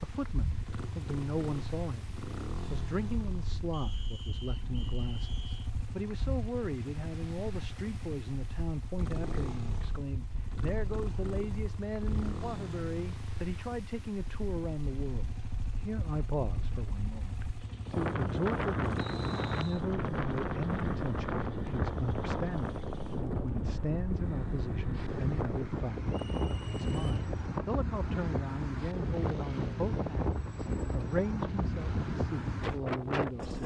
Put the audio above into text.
A footman, thinking no one saw him, was drinking on the sly what was left in the glasses. But he was so worried at having all the street boys in the town point after him and exclaim, "There goes the laziest man in Waterbury," that he tried taking a tour around the world. Here I pause for one moment to exhort the reader never to pay any attention to his understanding when it stands in opposition to any other faculty of his mind. Dólokhov turned around and again holding on with both hands, arranged himself to the seat below the window sill.